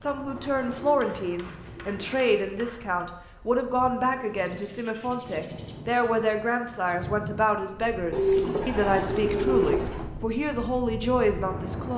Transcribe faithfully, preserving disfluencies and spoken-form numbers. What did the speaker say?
Some who turned Florentines and trade and discount would have gone back again to Simefonte, there where their grandsires went about as beggars. See that I speak truly, for here the holy joy is not disclosed.